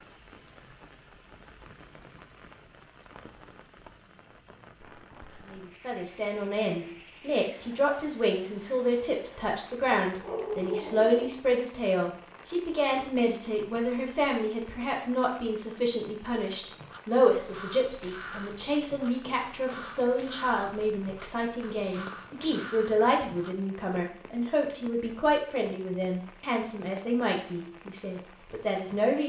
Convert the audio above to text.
His feathers stand on end. Next, he dropped his wings until their tips touched the ground. Then he slowly spread his tail. She began to meditate whether her family had perhaps not been sufficiently punished. Lois was the gypsy, and the chase and recapture of the stolen child made an exciting game. The geese were delighted with the newcomer, and hoped he would be quite friendly with them, handsome as they might be, he said. But that is no reason